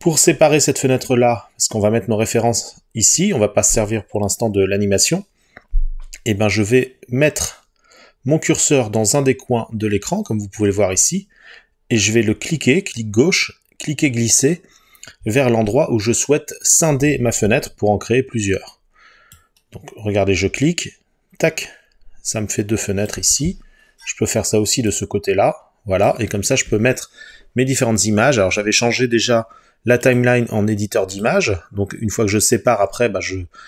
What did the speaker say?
Pour séparer cette fenêtre-là, parce qu'on va mettre nos références ici, on va pas se servir pour l'instant de l'animation, et ben je vais mettre mon curseur dans un des coins de l'écran, comme vous pouvez le voir ici, et je vais le cliquer, clic gauche, cliquer glisser, vers l'endroit où je souhaite scinder ma fenêtre pour en créer plusieurs. Donc regardez, je clique, tac, ça me fait 2 fenêtres ici, je peux faire ça aussi de ce côté-là, voilà, et comme ça je peux mettre mes différentes images. Alors j'avais changé déjà la timeline en éditeur d'images, donc une fois que je sépare après, bah, je